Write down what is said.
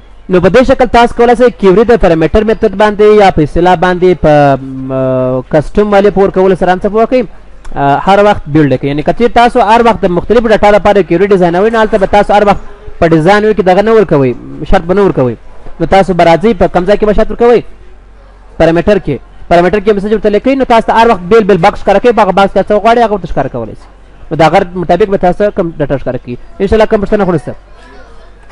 نو په دې شکل تاسو کولای شئ کیوري د پیرامیټر میتود باندې یا په اصطلاح باندې په کسټم باندې پور کول سره څه وکړئ هر وخت بیلډ کړئ یعنی کچې تاسو هر وخت د مختلفو ډاټا لپاره کیوري ډیزاینوئ نو هلته به تاسو هر وخت په ډیزاین کې دغه نه ورکوئ شرط به نه ورکوئ نو تاسو به راځئ په کوم ځای کې به شرط ورکوئ پیرامیټر کې میسج ورته لیکئ نو تاسو هر وخت بیل بکس ښکاره کوئ په هغه بکس کې څه وغواړئ هغه ورته ښکاره کولی شئ نو د هغه مطابق به تاسو کوم ډاټا ښکاره کړي انشاءالله کوم پوښتنه خو نشته